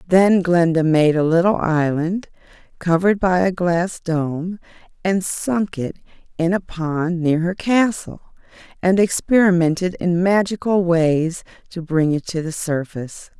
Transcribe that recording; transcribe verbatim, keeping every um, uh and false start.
Then Glenda made a little island covered by a glass dome and sunk it in a pond near her castle, and experimented in magical ways to bring it to the surface.